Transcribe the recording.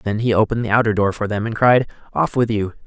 Then he opened the outer door for them and cried, "Off with you!